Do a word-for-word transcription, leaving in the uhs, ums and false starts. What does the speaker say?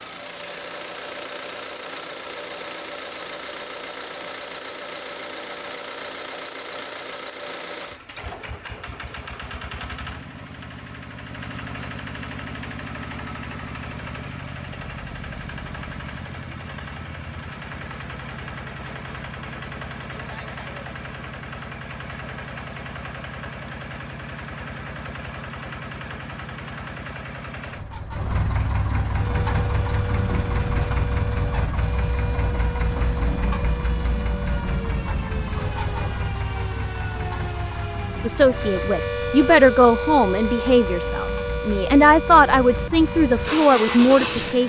Associate with. You better go home and behave yourself. Me and I thought I would sink through the floor with mortification.